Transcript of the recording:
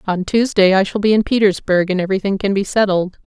On Tuesday I shall be in Petersburg and everything can be settled.